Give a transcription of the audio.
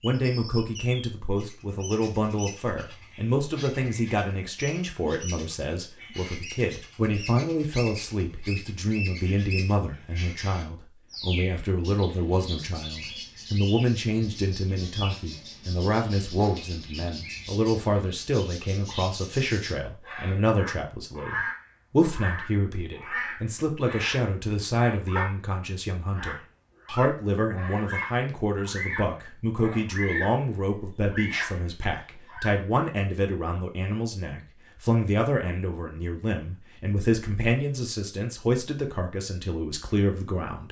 One day Mukoki came to the post with a little bundle of fur, and most of the things he got in exchange for it, Mother says, were for the kid. When he finally fell asleep, it was to dream of the Indian mother and her child. Only after a little there was no child, and the woman changed into Minitaki, and the ravenous wolves into men. A little farther still they came across a fisher trail, and another trap was laid. "Wolf night," he repeated, and slipped like a shadow to the side of the unconscious young hunter. Heart, liver, and one of the hindquarters of a buck, Mukoki drew a long rope of babiche from his pack, tied one end of it around the animal's neck, flung the other end over a near limb, and with his companion's assistance hoisted the carcass until it was clear of the ground.